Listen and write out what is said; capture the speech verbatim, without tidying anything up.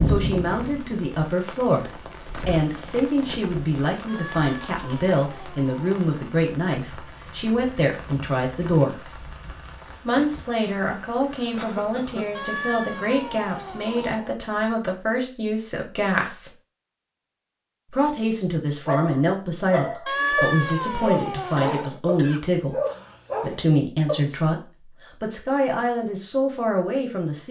So she mounted to the upper floor, and thinking she would be likely to find Cap'n Bill in the room of the great knife, she went there and tried the door. Months later a call came for volunteers to fill the great gaps made at the time of the first use of gas. Trot hastened to this farm and knelt beside it, but was disappointed to find it was only Tiggle. "Give it to me," answered Trot. "But Sky Island is so far away from the sea